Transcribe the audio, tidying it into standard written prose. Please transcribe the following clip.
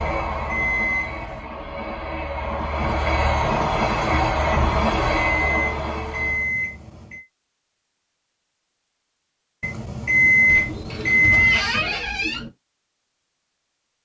(no speech)